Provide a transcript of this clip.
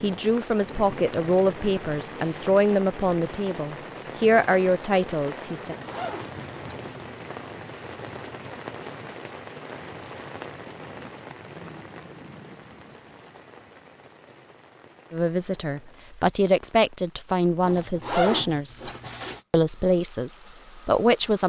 He drew from his pocket a roll of papers, and throwing them upon the table, "Here are your titles," he said. Of a visitor, but he had expected to find one of his parishioners. Places, but which was